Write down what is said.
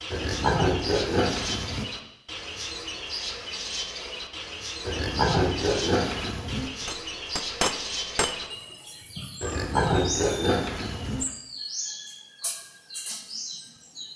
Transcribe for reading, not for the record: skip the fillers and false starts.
(no speech)